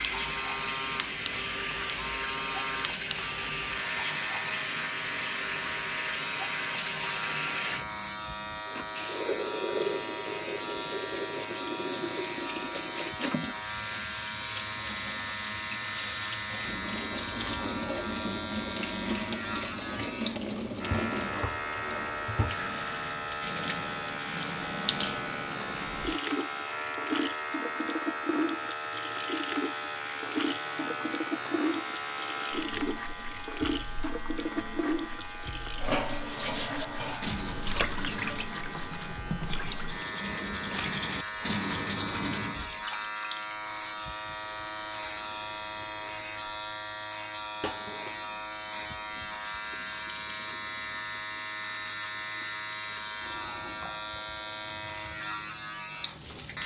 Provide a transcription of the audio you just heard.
(no speech)